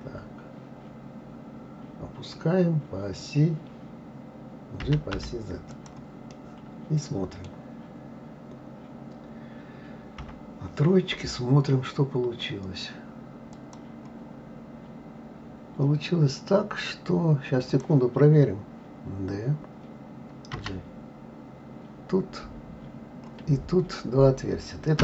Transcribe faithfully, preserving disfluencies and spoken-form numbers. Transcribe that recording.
Так. Опускаем по оси G, по оси Z. И смотрим. На троечке смотрим, что получилось. Получилось так, что... Сейчас, секунду, проверим. D, G. Тут и тут два отверстия. Это